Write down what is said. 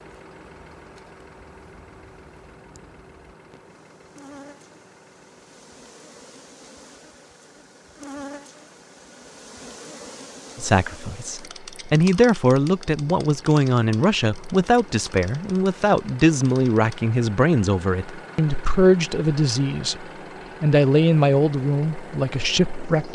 Sacrifice. And he therefore looked at what was going on in Russia without despair and without dismally racking his brains over it. And purged of a disease, and I lay in my old room like a shipwrecked